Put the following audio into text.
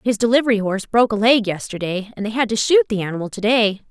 His delivery horse broke a leg yesterday, and they had to shoot the animal today.